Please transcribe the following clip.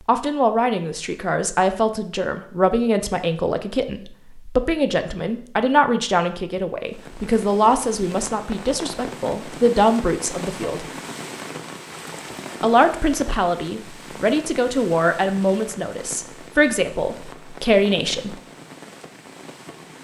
Often while riding the streetcars, I felt a germ rubbing against my ankle like a kitten. But being a gentleman, I did not reach down and kick it away, because the law says we must not be disrespectful to the dumb brutes of the field. A large principality, ready to go to war at a moment's notice. For example, Carrie Nation.